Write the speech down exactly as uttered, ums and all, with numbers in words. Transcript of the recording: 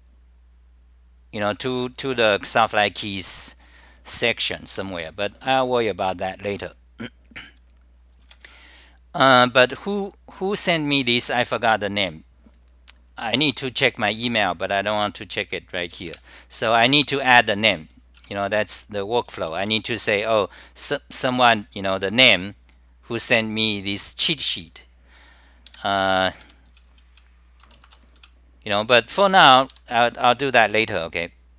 you know, to to the Xafly keys section somewhere, but I'll worry about that later. uh, but who who sent me this? I forgot the name. I need to check my email, but I don't want to check it right here. So I need to add the name. You know, that's the workflow. I need to say, oh, so, someone, you know, the name who sent me this cheat sheet. Uh, you know, but for now, I'll, I'll do that later, okay?